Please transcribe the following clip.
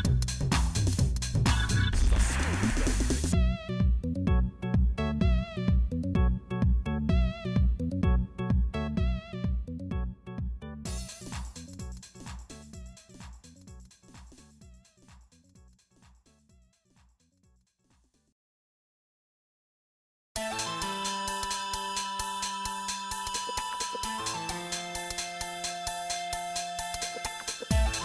(no speech)